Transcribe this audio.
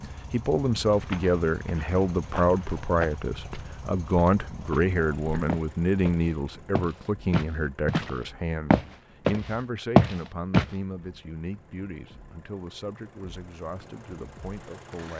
He pulled himself together and held the proud proprietress, a gaunt, gray-haired woman with knitting needles ever clicking in her dexterous hand, in conversation upon the theme of its unique beauties, until the subject was exhausted to the point of collapse.